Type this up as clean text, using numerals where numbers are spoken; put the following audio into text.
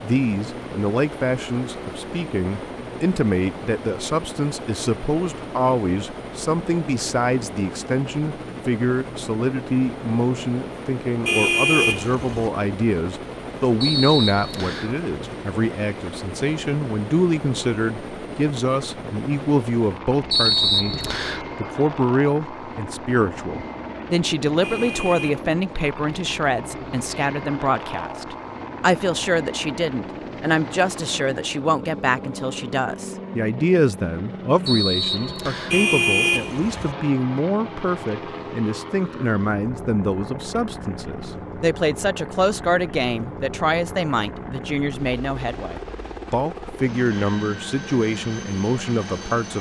These, in the like fashions of speaking, intimate that the substance is supposed always something besides the extension, figure, solidity, motion, thinking, or other observable ideas, though we know not what it is. Every act of sensation, when duly considered, gives us an equal view of both parts of nature, the corporeal and spiritual. Then she deliberately tore the offending paper into shreds and scattered them broadcast. I feel sure that she didn't, and I'm just as sure that she won't get back until she does. The ideas, then, of relations are capable at least of being more perfect and distinct in our minds than those of substances. They played such a close-guarded game that, try as they might, the juniors made no headway. Bulk, figure, number, situation, and motion of the parts of